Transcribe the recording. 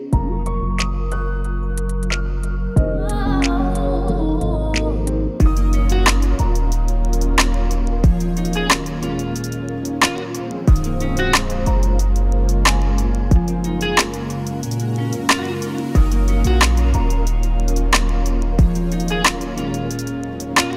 (no speech)